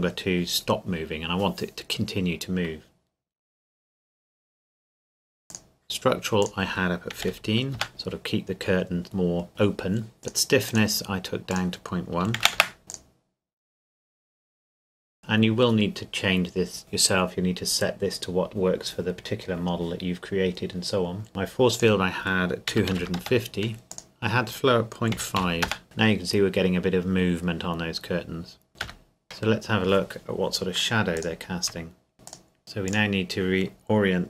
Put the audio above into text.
to stop moving, and I want it to continue to move. Structural I had up at 15, sort of keep the curtain more open, but stiffness I took down to 0.1. And you will need to change this yourself. You need to set this to what works for the particular model that you've created and so on. My force field I had at 250. I had flow at 0.5. Now you can see we're getting a bit of movement on those curtains. So let's have a look at what sort of shadow they're casting. So we now need to reorient